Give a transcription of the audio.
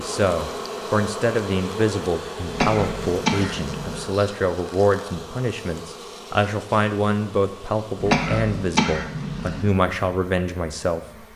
So, for instead of the invisible and powerful agent of celestial rewards and punishments, I shall find one both palpable and visible, on whom I shall revenge myself.